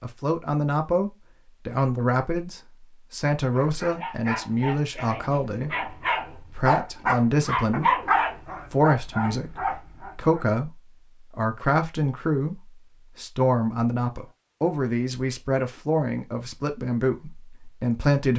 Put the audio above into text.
Afloat on the Napo, down the rapids, Santa Rosa and its mulish alcalde, Pratt on discipline, forest music, coca, our craft and crew, storm on the Napo. Over these we spread a flooring of split bamboo, and planted